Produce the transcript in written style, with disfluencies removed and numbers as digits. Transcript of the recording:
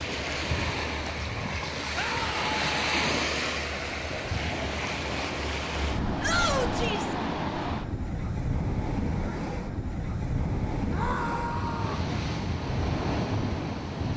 (no speech)